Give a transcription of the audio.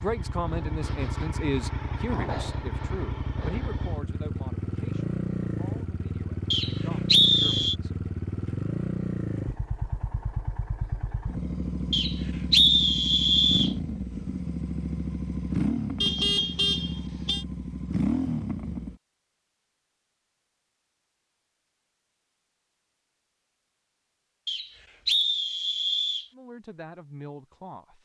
Greg's comment in this instance is curious, if true, but he records without modification all the video evidence got Germans. Similar to that of milled cloth.